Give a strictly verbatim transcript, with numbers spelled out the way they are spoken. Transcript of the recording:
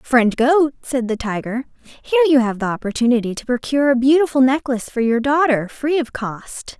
"Friend Goat," said the tiger, "here you have the opportunity to procure a beautiful necklace for your daughter, free of cost."